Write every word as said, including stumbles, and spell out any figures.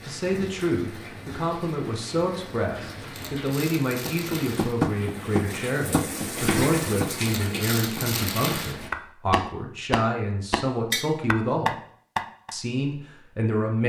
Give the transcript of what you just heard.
To say the truth, the compliment was so expressed that the lady might easily appropriate greater share of it, but Northcliffe seemed an errant country bumpkin, awkward, shy, and somewhat sulky withal. Seen, and the romantic